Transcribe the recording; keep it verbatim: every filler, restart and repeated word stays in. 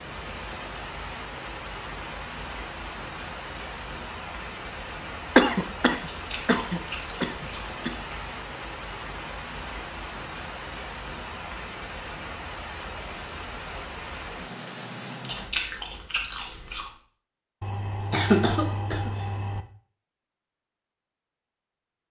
(no speech)